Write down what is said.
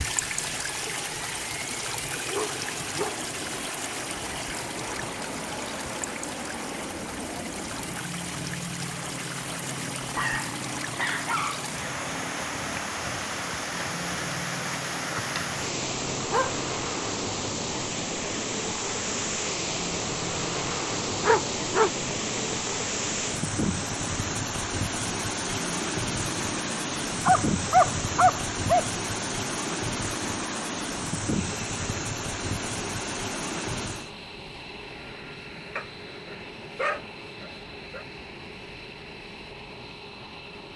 (no speech)